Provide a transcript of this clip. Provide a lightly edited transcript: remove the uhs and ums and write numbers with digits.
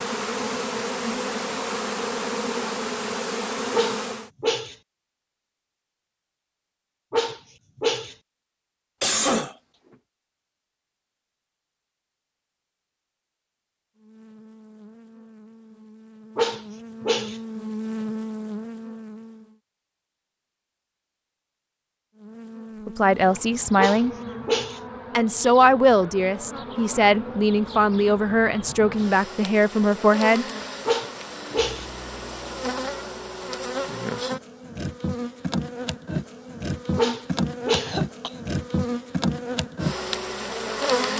replied Elsie, smiling. "And so I will, dearest," he said, leaning fondly over her and stroking back the hair from her forehead.